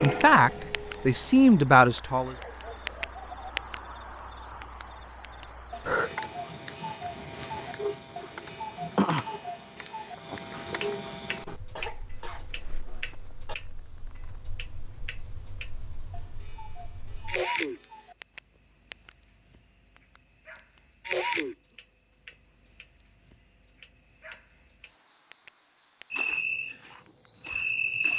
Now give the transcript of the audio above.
In fact, they seemed about as tall as...